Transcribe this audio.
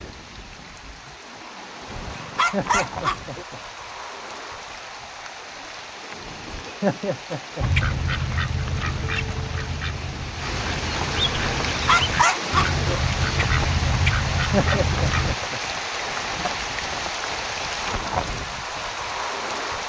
(no speech)